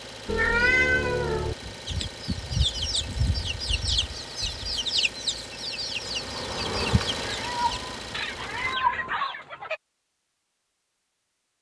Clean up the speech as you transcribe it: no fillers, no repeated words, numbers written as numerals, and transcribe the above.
(no speech)